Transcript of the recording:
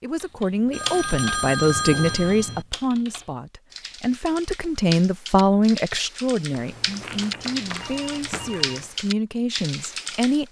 It was accordingly opened by those dignitaries upon the spot, and found to contain the following extraordinary and indeed very serious communications. Any